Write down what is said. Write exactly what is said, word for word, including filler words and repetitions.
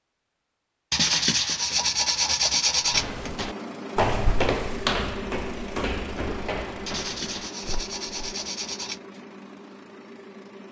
(no speech)